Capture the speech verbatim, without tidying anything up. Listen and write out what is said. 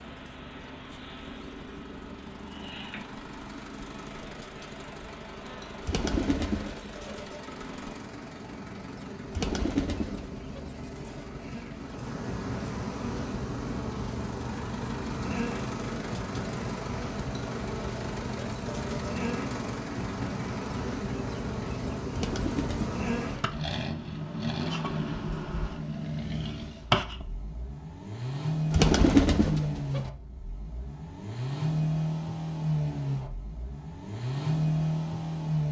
(no speech)